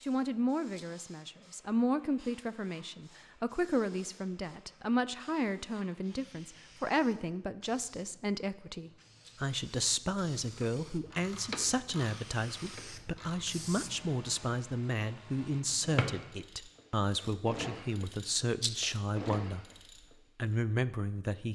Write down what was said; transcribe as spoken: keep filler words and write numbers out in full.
She wanted more vigorous measures, a more complete reformation, a quicker release from debt, a much higher tone of indifference for everything but justice and equity. I should despise a girl who answered such an advertisement, but I should much more despise the man who inserted it. Eyes were watching him with a certain shy wonder, and remembering that he